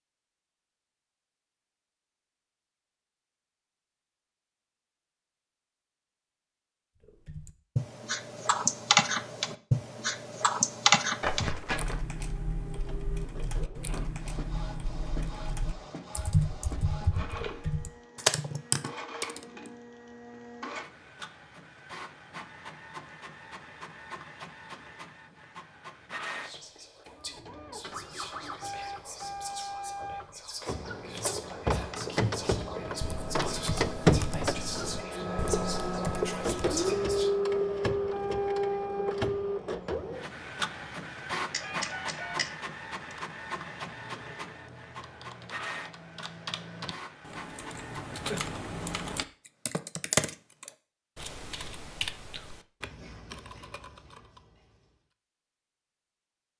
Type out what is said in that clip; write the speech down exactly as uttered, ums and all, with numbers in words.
(no speech)